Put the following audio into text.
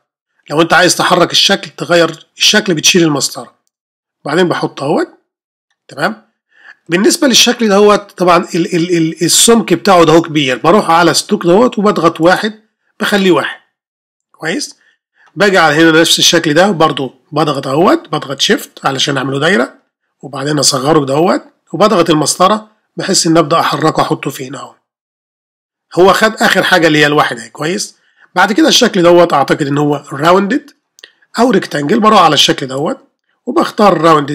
لو انت عايز تحرك الشكل تغير الشكل بتشيل المسطرة. بعدين بحط اهوت. تمام. بالنسبة للشكل دهوت طبعا السمك بتاعه ده كبير، بروح على ستوك دهوت وبضغط 1 بخليه 1. كويس. باجي على هنا نفس الشكل ده وبرضه بضغط اهوت، بضغط شيفت علشان اعمله دايرة وبعدين اصغره دهوت وبضغط المسطرة بحيث ان ابدا احركه احطه فين اهو. هو خد اخر حاجة اللي هي الواحد اهي. كويس. بعد كده الشكل دوت اعتقد ان هو راوندد او ريكتانجل، بروح على الشكل دوت وبختار راوندد